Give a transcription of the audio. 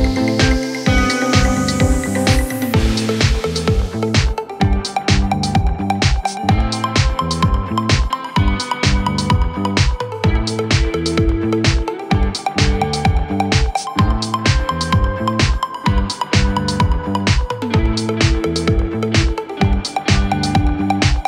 (no speech)